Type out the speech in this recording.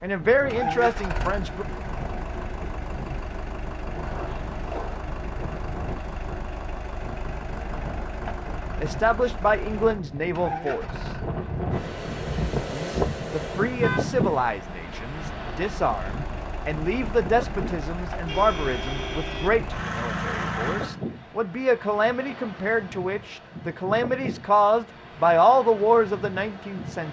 And a very interesting French... established by England's naval force. The free and civilized nations disarm and leave the despotisms and barbarisms with great military force would be a calamity compared to which the calamities caused by all the wars of the 19th century